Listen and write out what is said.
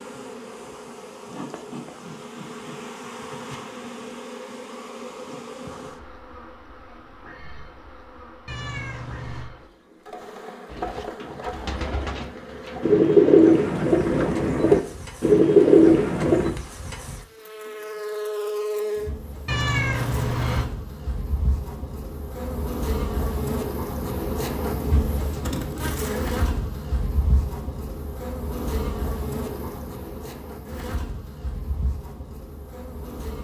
(no speech)